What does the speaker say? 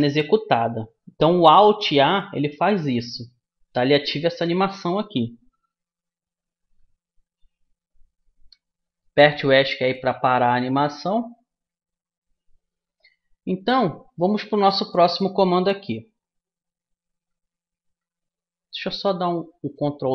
executada. Então o Alt A ele faz isso, tá? Ele ativa essa animação aqui. Aperte o ESC aí para parar a animação. Então vamos para o nosso próximo comando aqui. Deixa eu só dar um Ctrl